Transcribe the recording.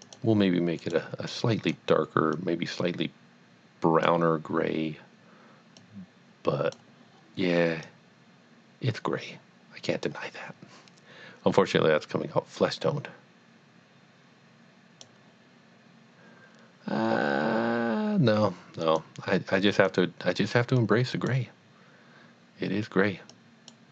We'll maybe make it a slightly darker, maybe slightly browner gray, but yeah, it's gray. I can't deny that. Unfortunately, that's coming out flesh toned. No. I just have to embrace the gray. It is gray.